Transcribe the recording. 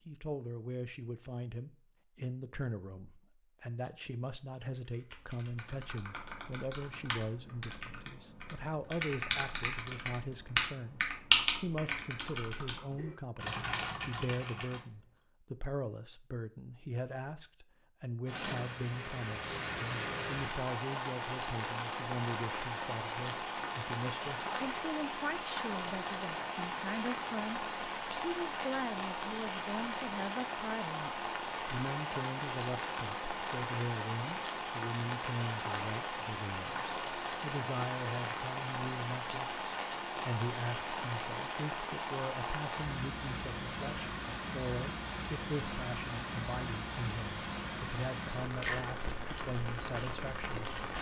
He told her where she would find him, in the Turner room, and that she must not hesitate to come and fetch him whenever she was in difficulties. But how others acted was not his concern. He must consider his own competence to bear the burden, the perilous burden he had asked and which had been promised. In the pauses of her painting she wondered if he thought of her, if he missed her. And feeling quite sure that he was some kind of friend, he was glad that he was going to have a party. The men turned to the left gate to go to their room. The women turned to the right to theirs. The desire had come he knew not whence, and he asked himself if it were a passing weakness of the flesh, or if this passion abided in him, if it had come at last to claim satisfaction.